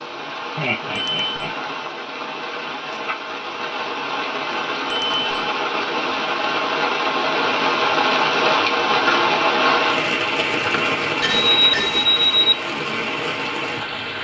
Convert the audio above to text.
(no speech)